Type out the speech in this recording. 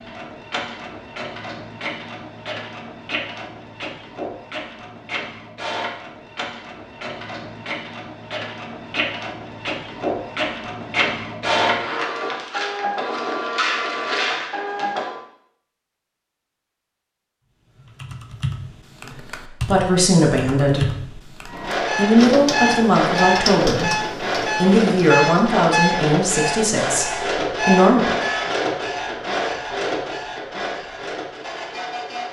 But were soon abandoned. In the middle of the month of October, in the year 1066, in Normandy,